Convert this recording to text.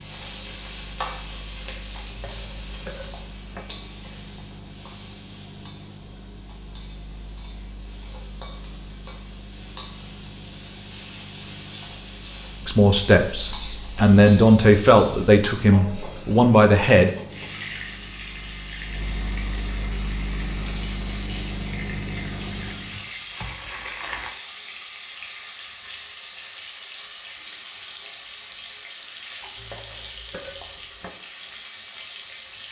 More steps, and then Dante felt that they took him one by the head